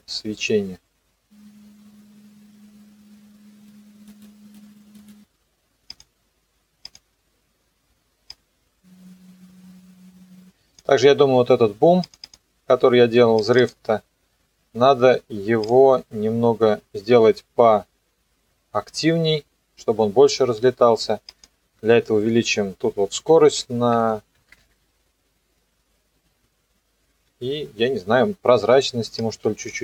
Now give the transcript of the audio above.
свечение. Также я думаю, вот этот бум, который я делал, взрыв-то, надо его немного сделать поактивней, чтобы он больше разлетался. Для этого увеличим тут вот скорость на... И, я не знаю, прозрачности, может, только чуть-чуть.